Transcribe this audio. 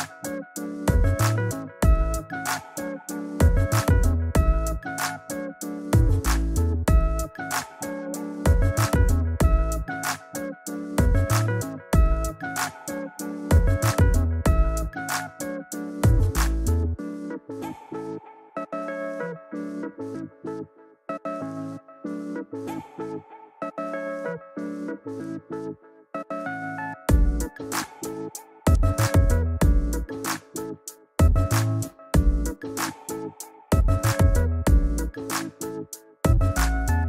(no speech)